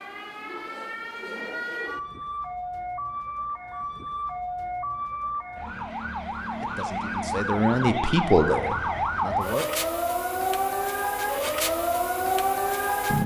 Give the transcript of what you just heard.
It doesn't even say there are any people there. Not the what?